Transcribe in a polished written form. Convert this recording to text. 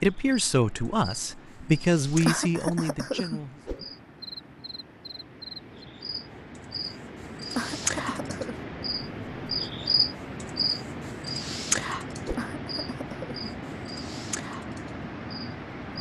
It appears so to us because we see only the general...